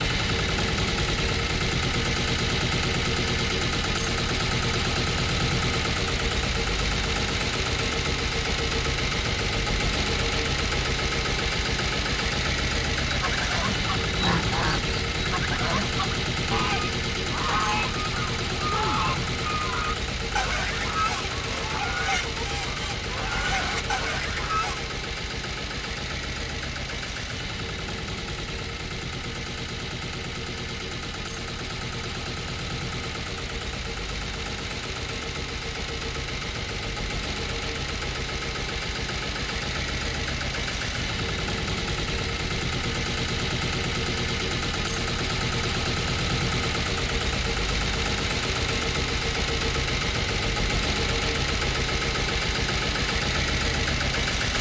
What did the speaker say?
(no speech)